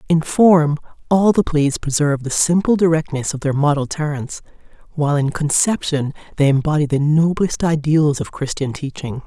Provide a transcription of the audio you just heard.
In form, all the plays preserve the simple directness of their model Terence, while in conception they embody the noblest ideals of Christian teaching.